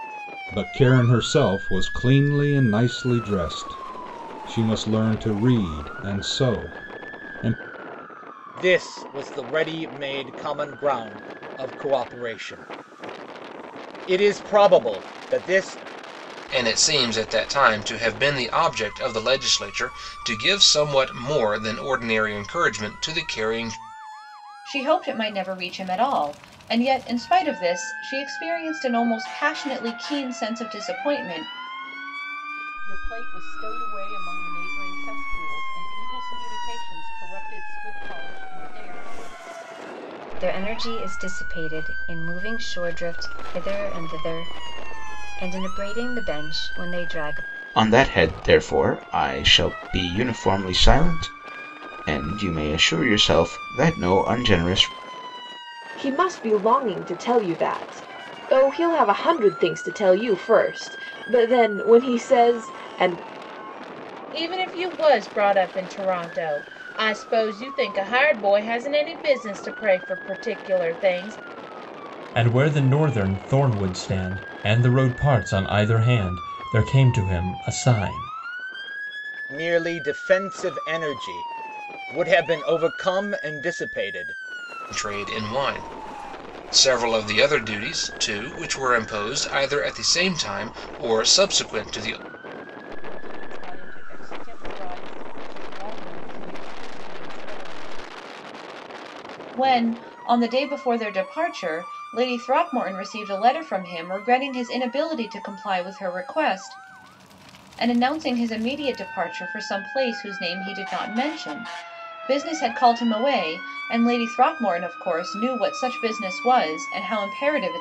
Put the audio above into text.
But Karen herself was cleanly and nicely dressed. She must learn to read and sew. And this was the ready-made common ground of cooperation. It is probable that this, and it seems at that time to have been the object of the legislature, to give somewhat more than ordinary encouragement to the carrying. She hoped it might never reach him at all, and yet, in spite of this, she experienced an almost passionately keen sense of disappointment. Your plate was stowed away among the neighboring cesspools, and evil communications corrupted squid polish and their energy is dissipated in moving shore drift hither and thither, and in abrading the bench when they drag. On that head, therefore, I shall be uniformly silent, and you may assure yourself that no ungenerous. He must be longing to tell you that. Oh, he'll have 100 things to tell you first, but then when he says, and even if you was brought up in Toronto, I suppose you think a hired boy hasn't any business to pray for particular things. And where the northern thorn would stand, and the road parts on either hand, there came to him a sign. Merely defensive energy would have been overcome and dissipated. Trade in wine. Several of the other duties, too, which were imposed either at the same time or subsequent to the when, on the day before their departure, Lady Throckmorton received a letter from him regretting his inability to comply with her request, and announcing his immediate departure for some place whose name he did not mention. Business had called him away, and Lady Throckmorton, of course, knew what such business was, and how imperative